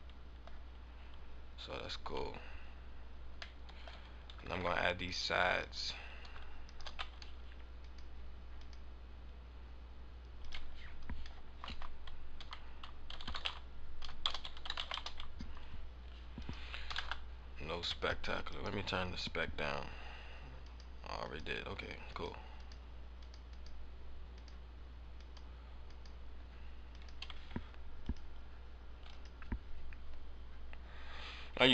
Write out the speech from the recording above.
So that's cool. And I'm gonna add these sides. No spectacular. Let me turn the spec down. I already did. Okay, cool.